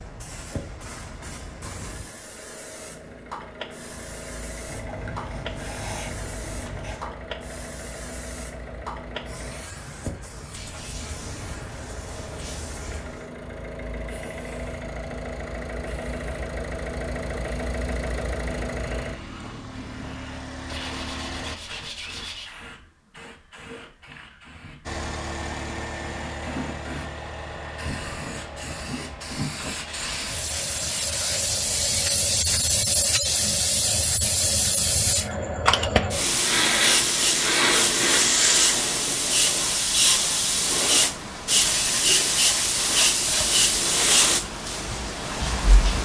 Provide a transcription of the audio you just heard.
(no speech)